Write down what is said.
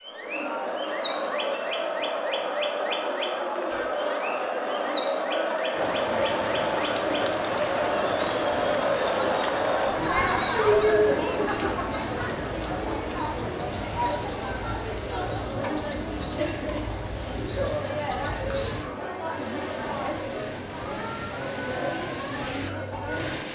(no speech)